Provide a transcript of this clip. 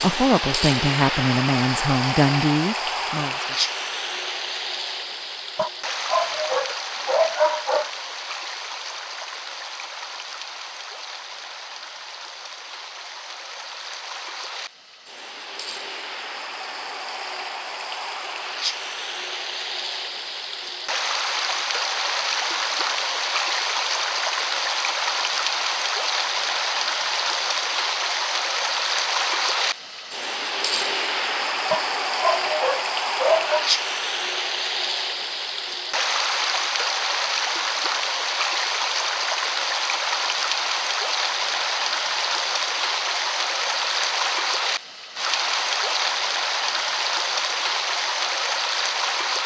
A horrible thing to happen in a man's home, Dundee.